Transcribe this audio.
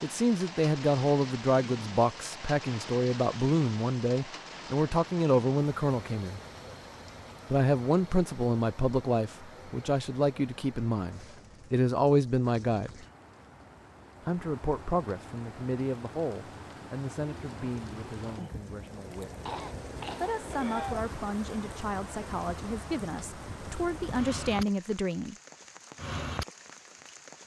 It seems that they had got hold of the dry goods box packing story about Balloon one day, and were talking it over when the Colonel came in. But I have one principle in my public life, which I should like you to keep in mind. It has always been my guide. I'm to report progress from the Committee of the Whole, and the Senator beamed with his own congressional wit. Let us sum up what our plunge into child psychology has given us toward the understanding of the dream.